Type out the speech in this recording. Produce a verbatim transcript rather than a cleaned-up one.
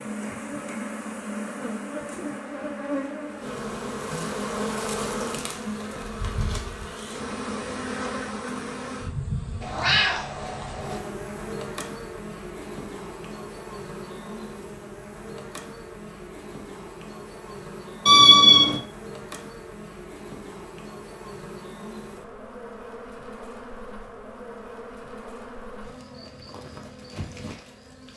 (no speech)